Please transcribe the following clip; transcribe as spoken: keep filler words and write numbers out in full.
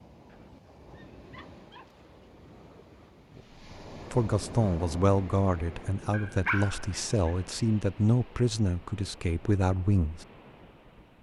For Gaston was well guarded, and out of that lofty cell it seemed that no prisoner could escape without wings.